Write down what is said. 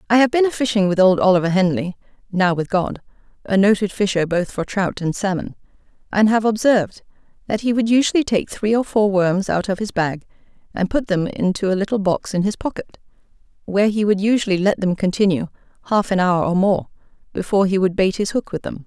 I have been a-fishing with old Oliver Henley, now with God, a noted fisher both for trout and salmon, and have observed that he would usually take 3 or 4 worms out of his bag and put them into a little box in his pocket, where he would usually let them continue half an hour or more before he would bait his hook with them.